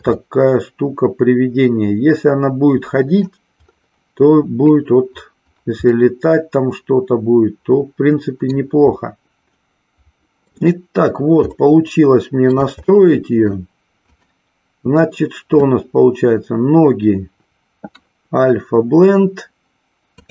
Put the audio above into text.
такая штука привидение. Если она будет ходить, то будет вот, если летать там что-то будет, то в принципе неплохо. Итак, вот получилось мне настроить ее. Значит, что у нас получается? Ноги Альфа Бленд.